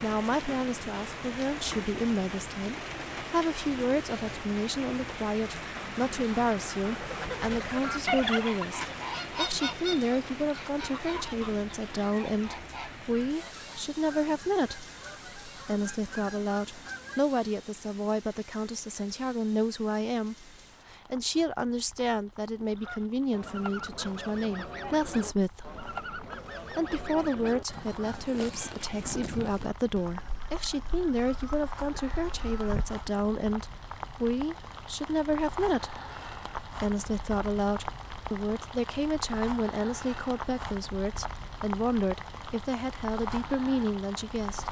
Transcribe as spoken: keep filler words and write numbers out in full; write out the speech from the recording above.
Now my plan is to ask for her she'll be in by this time have a few words of explanation on the quiet, not to embarrass you, and the Countess will do the rest. If she'd been there you would have gone to her table and sat down, and we should never have met." Annesley thought aloud. "Nobody at the Savoy but the Countess de Santiago knows who I am, and she'll understand that it may be convenient for me to change my name. Nelson Smith." And before the words had left her lips a taxi drew up at the door. "If she'd been there you would have gone to her table and sat down, and we should never have met." Annesley thought aloud. The words there came a time when Annesley called back those words and wondered if they had held a deeper meaning than she guessed.